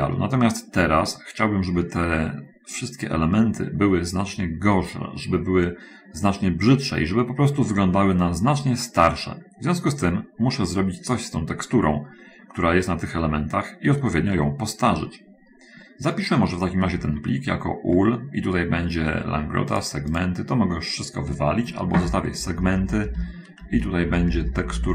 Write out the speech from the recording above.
Natomiast teraz chciałbym, żeby te wszystkie elementy były znacznie gorsze, żeby były znacznie brzydsze i żeby po prostu wyglądały na znacznie starsze. W związku z tym muszę zrobić coś z tą teksturą, która jest na tych elementach i odpowiednio ją postarzyć. Zapiszmy może w takim razie ten plik jako ul i tutaj będzie langrota, segmenty, to mogę już wszystko wywalić, albo zostawię segmenty i tutaj będzie tekstura.